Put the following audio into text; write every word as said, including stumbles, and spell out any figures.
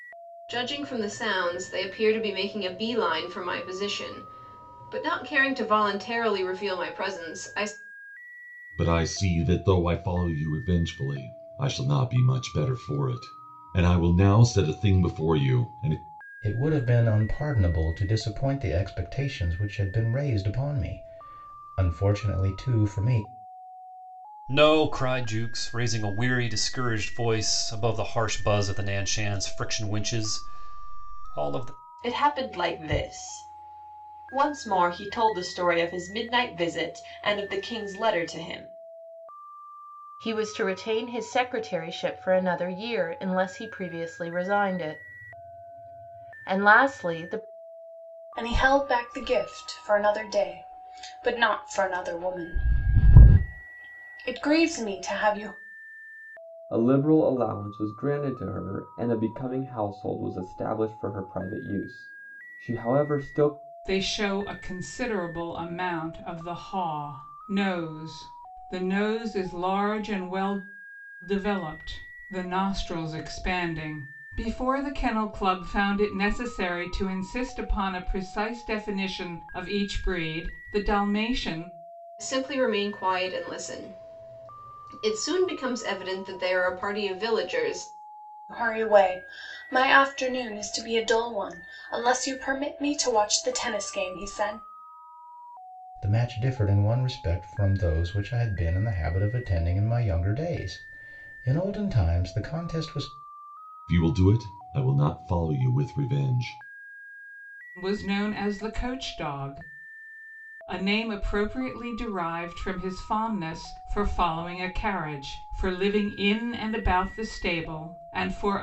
Judging from the sounds, they appear to be making a beeline for my position, but not caring to voluntarily reveal my presence, I... But I see that though I follow you revengefully, I shall not be much better for it, and I will now set a thing before you, and it... It would have been unpardonable to disappoint the expectations which had been raised upon me. Unfortunately, too, for me... No, cried Jukes, raising a weary, discouraged voice above the harsh buzz of the Nan-Shan's friction winches. All of the... It happened like this. Once more he told the story of his midnight visit and of the king's letter to him. He was to retain his secretaryship for another year unless he previously resigned it. And lastly, the... And he held back the gift for another day, but not for another woman. It grieves me to have you... A liberal allowance was granted to her, and a becoming household was established for her private use. She, however, still... They show a considerable amount of the haw, nose. The nose is large and well developed, the nostrils expanding. Before the Kennel Club found it necessary to insist upon a precise definition of each breed, the Dalmatian... Simply remain quiet and listen. It soon becomes evident that they are a party of villagers. Hurry away. My afternoon is to be a dull one, unless you permit me to watch the tennis game, he said. The match differed in one respect from those which I had been in the habit of attending in my younger days. In olden times, the contest was... If you will do it, I will not follow you with revenge. Was known as the coach dog, a name appropriately derived from his fondness for following a carriage, for living in and about the stable, and for